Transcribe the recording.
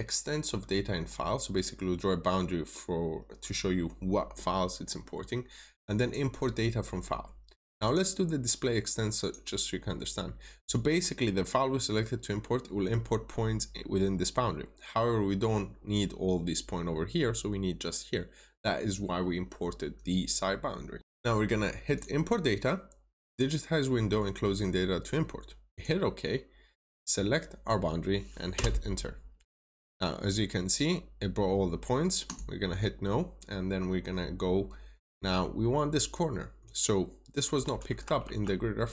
extents of data in files. So basically we'll draw a boundary to show you what files it's importing, and then import data from file. Now let's do the display extents just so you can understand. So basically the file we selected to import will import points within this boundary. However, we don't need all these points over here, so we need just here. That is why we imported the side boundary. Now we're gonna hit import data, digitize window, enclosing data to import. Hit OK, select our boundary and hit enter. Now, as you can see, it brought all the points. We're gonna hit no, and then we're gonna go. Now we want this corner. So this was not picked up in the grid reference